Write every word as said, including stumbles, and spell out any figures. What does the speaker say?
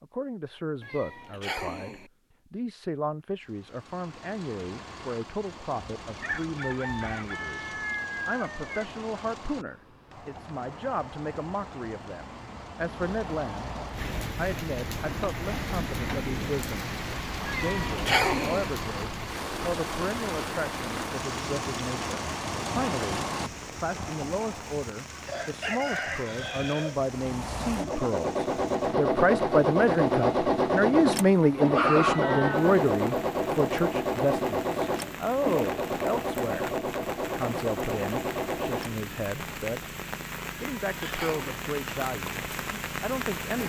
According to Sir's book, I replied, these Ceylon fisheries are farmed annually for a total profit of three million man-eaters. I'm a professional harpooner. It's my job to make a mockery of them. As for Ned Land, I admit I felt less confident of his wisdom. Dangerous, however great, are the perennial attractions of its rugged nature. Finally, classed in the lowest order, the smallest pearls are known by the name seed pearls. They're priced by the measuring cup and are used mainly in the creation of embroidery for church vestments. Oh, elsewhere, Conseil put in, shaking his head, but getting back to pearls of great value, I don't think any